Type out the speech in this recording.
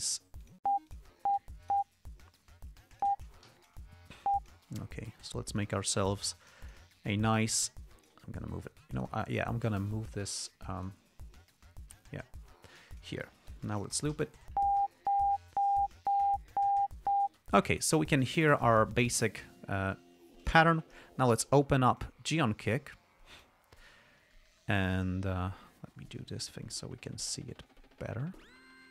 Okay, so let's make ourselves a nice, I'm gonna move it, you know, yeah, I'm gonna move this, yeah, here. Now let's loop it. Okay, so we can hear our basic pattern. Now let's open up GeonKick. And let me do this thing so we can see it better.